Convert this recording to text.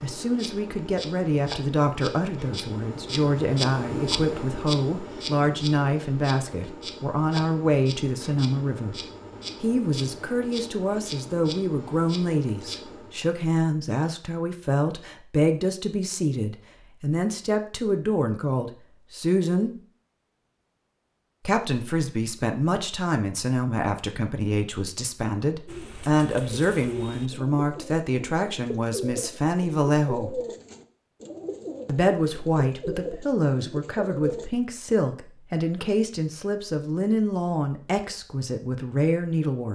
As soon as we could get ready after the doctor uttered those words, George and I, equipped with hoe, large knife, and basket, were on our way to the Sonoma River. He was as courteous to us as though we were grown ladies, shook hands, asked how we felt, begged us to be seated, and then stepped to a door and called, "Susan." Captain Frisbee spent much time in Sonoma after Company H was disbanded, and observing ones remarked that the attraction was Miss Fanny Vallejo. The bed was white, but the pillows were covered with pink silk and encased in slips of linen lawn exquisite with rare needlework.